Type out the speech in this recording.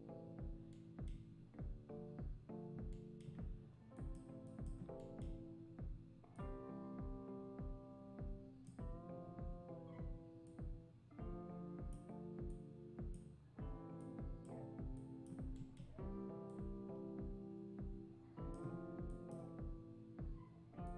(no speech)